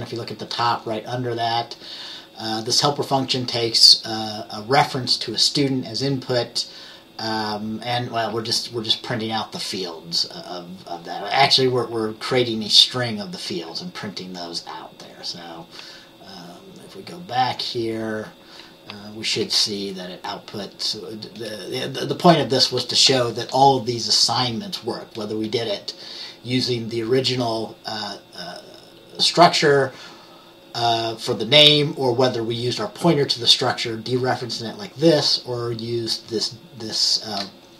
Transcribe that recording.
If you look at the top right under that, this helper function takes a reference to a student as input, and well, we're just printing out the fields of that. Actually, we're creating a string of the fields and printing those out there. So if we go back here, we should see that it outputs. The point of this was to show that all of these assignments work, whether we did it using the original structure for the name, or whether we used our pointer to the structure, dereferencing it like this, or used this